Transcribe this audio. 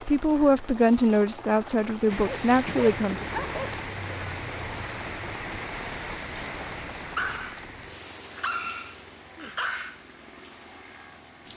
People who have begun to notice the outside of their books naturally come to them.